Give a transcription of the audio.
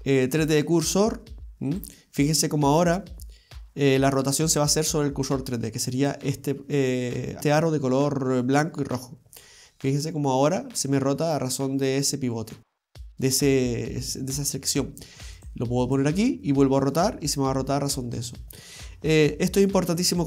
3D cursor. Fíjense como ahora la rotación se va a hacer sobre el cursor 3D, que sería este aro de color blanco y rojo. Fíjense como ahora se me rota a razón de ese pivote, de esa sección. Lo puedo poner aquí y vuelvo a rotar y se me va a rotar a razón de eso. Esto es importantísimo